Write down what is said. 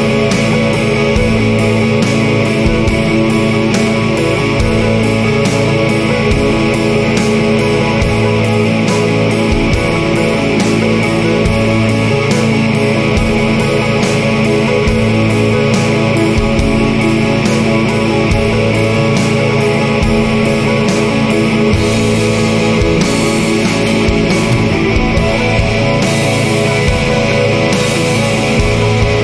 (no speech)